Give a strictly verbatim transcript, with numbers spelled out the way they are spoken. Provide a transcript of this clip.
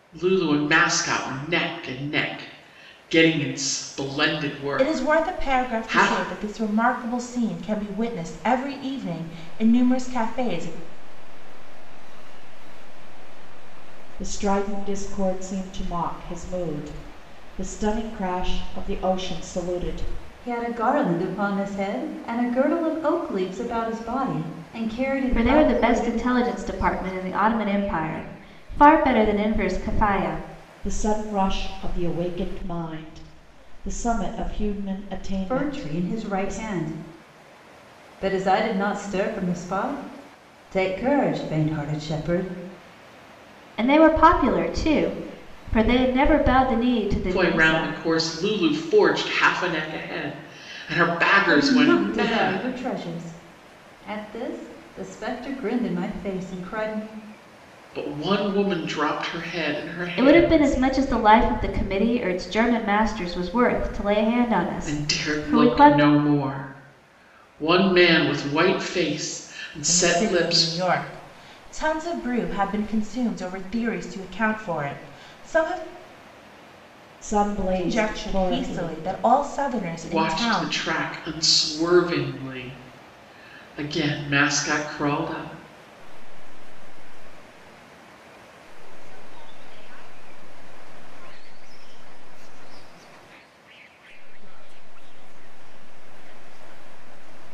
Lulu and Mascot were neck and neck, getting in splendid work. It is worth a paragraph to say that this remarkable scene can be witnessed every evening in numerous cafes. The strident discord seemed to mock his mood. The stunning crash of the ocean saluted. He had a garland upon his head and a girdle of oak leaves about his body, and carried it. For they were the best intelligence department in the Ottoman Empire, far better than Enver's Kafaya. The sudden rush of the awakened mind, the summit of human attainment. Fir tree in his right hand. But as I did not stir from the spot, take courage, faint-hearted shepherd. And they were popular too, for they had never bowed the knee to the Going round the course, Lulu forged half a neck ahead, and her backers went mad. Her treasures. At this, the spectre grinned in my face and cried. But one woman dropped her head and her hands. It would have been as much as the life of the committee or its German masters was worth to lay a hand on us. And dared look no more. One man with white face and set lips. New York. Tons of brew have been consumed over theories to account for it. Some have Some conjectured hastily that all Southerners in watched town watched the track unswervingly. Again, Mascot crawled up.